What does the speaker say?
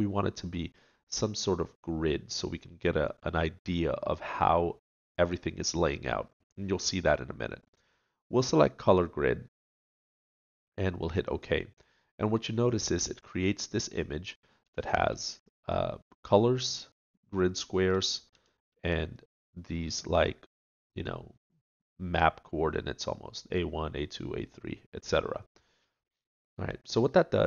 We want it to be some sort of grid so we can get an idea of how everything is laying out. And you'll see that in a minute. We'll select color grid and we'll hit OK. And what you notice is it creates this image that has colors, grid squares, and these map coordinates almost, A1, A2, A3, etc. All right, so what that does